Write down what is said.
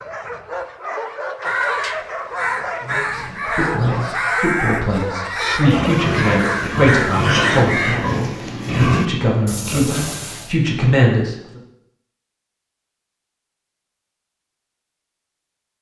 Football players. Future commander of the Greater Irish Republic. Future governor of Cuba. Future commanders.